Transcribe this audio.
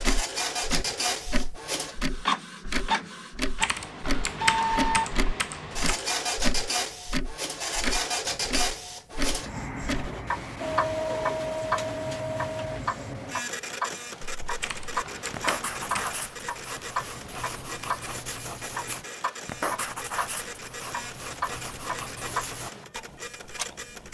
(no speech)